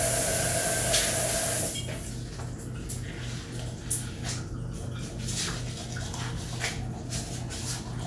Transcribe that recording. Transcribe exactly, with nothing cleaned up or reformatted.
(no speech)